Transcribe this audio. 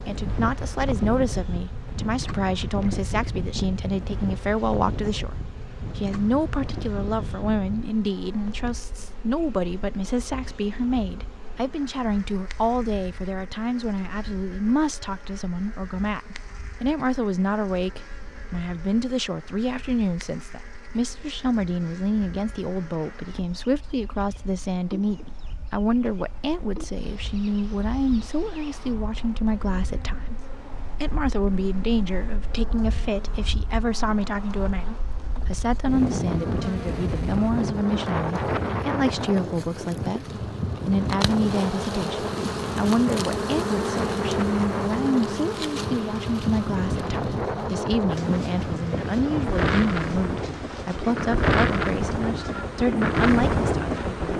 and took not the slightest notice of me. To my surprise, she told Mrs. Saxby that she intended taking a farewell walk to the shore. She has no particular love for women, indeed, and trusts nobody but Mrs. Saxby, her maid. I've been chattering to her all day, for there are times when I absolutely must talk to someone or go mad. And Aunt Martha was not awake, and I have been to the shore 3 afternoons since then. Mr. Shelmardine was leaning against the old boat, but he came swiftly across to the sand to meet me. I wonder what Aunt would say if she knew what I am so earnestly watching through my glass at times. Aunt Martha would be in danger of taking a fit if she ever saw me talking to a man. I sat down on the sand and pretended to read the Memoirs of a Missionary. Aunt likes cheerful books like that, in an agony of anticipation. I wonder what Aunt would say if she knew what I am so earnestly watching through my glass at times. This evening, when Aunt was in an unusually human mood, I plucked up heart and grace and started an unlikeness to other people.